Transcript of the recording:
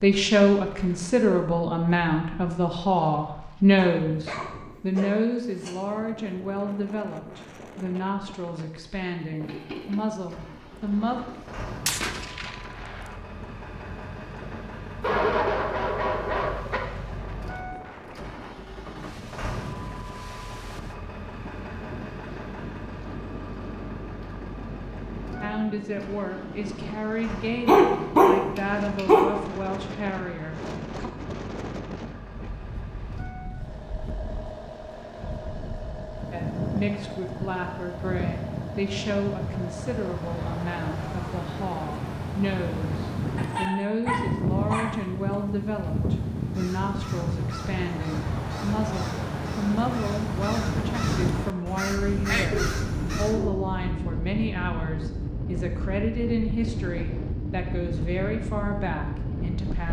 They show a considerable amount of the haw nose. The nose is large and well developed, the nostrils expanding. Muzzle. The muzzle. Sound is at work, is carried gaily, like that of a rough Welsh harrier. Mixed with black or gray, they show a considerable amount of the haw nose. The nose is large and well developed, the nostrils expanding. Muzzle. The muzzle well protected from wiry hair. Hold the line for many hours is accredited in history that goes very far back into past